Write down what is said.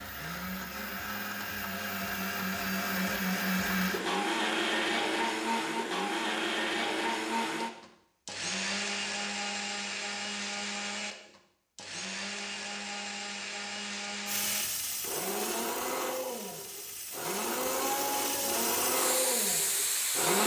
(no speech)